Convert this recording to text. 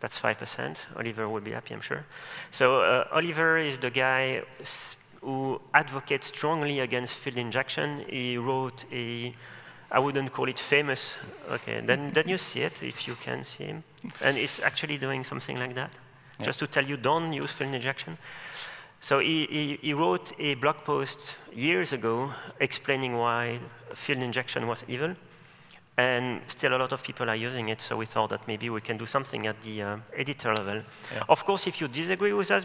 That's 5%. Oliver will be happy, I'm sure. So Oliver is the guy who advocates strongly against field injection. He wrote a, I wouldn't call it famous. OK, then you see it, if you can see him. And he's actually doing something like that, just to tell you don't use field injection. So he wrote a blog post years ago explaining why field injection was evil. And still a lot of people are using it, so we thought that maybe we can do something at the editor level. Yeah. Of course, if you disagree with us,